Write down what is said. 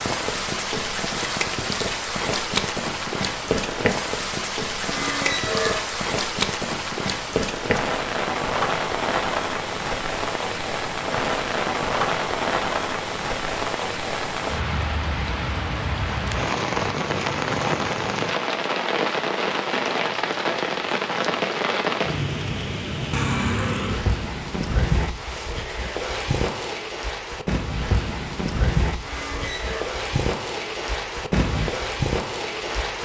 (no speech)